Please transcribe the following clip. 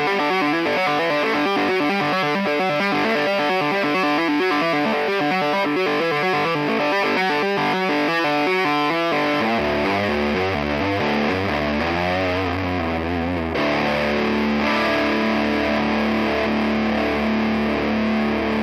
(no speech)